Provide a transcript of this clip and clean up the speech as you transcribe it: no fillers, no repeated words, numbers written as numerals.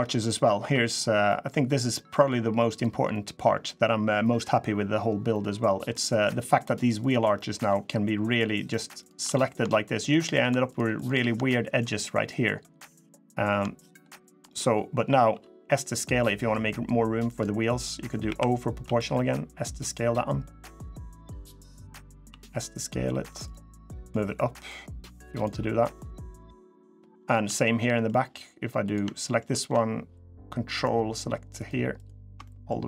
arches as well. Here's, I think this is probably the most important part that I'm most happy with the whole build as well. It's the fact that these wheel arches now can be really just selected like this. Usually I ended up with really weird edges right here. But now S to scale it. If you want to make more room for the wheels, you could do O for proportional again. S to scale that one. S to scale it. Move it up if you want to do that. And same here in the back. If I do select this one, Control, select to here, all the